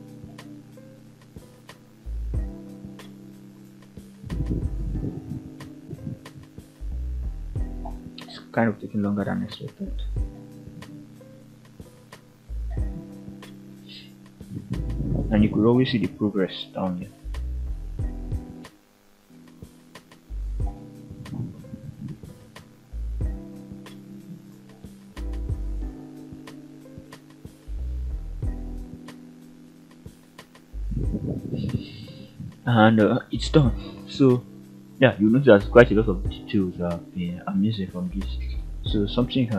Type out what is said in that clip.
It's kind of taking longer than expected. And you could always see the progress down here. And it's done. So yeah, you notice there's quite a lot of details I'm missing from this. So something